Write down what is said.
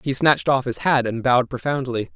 He snatched off his hat and bowed profoundly.